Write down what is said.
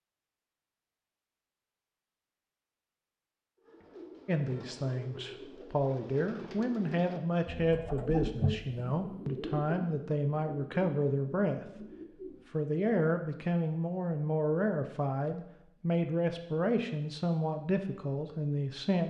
In these things, Polly dear, women haven't much head for business, you know, the time that they might recover their breath. For the air, becoming more and more rarefied, made respiration somewhat difficult, and the ascent